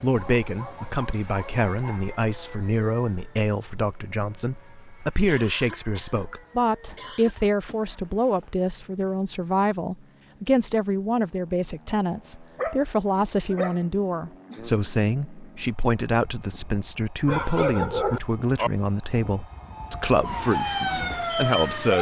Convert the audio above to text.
Lord Bacon, accompanied by Charon and the ice for Nero and the ale for Dr. Johnson, appeared as Shakespeare spoke. But if they are forced to blow up discs for their own survival, against every one of their basic tenets, their philosophy won't endure. So saying, she pointed out to the spinster 2 Napoleons which were glittering on the table. Club, for instance, and how absurd